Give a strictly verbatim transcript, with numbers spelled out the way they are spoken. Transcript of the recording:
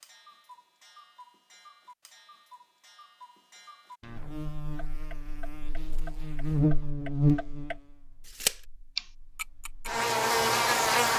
(no speech)